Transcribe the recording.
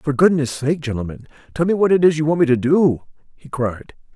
"For goodness sake, gentlemen, tell me what it is you want me to do," he cried.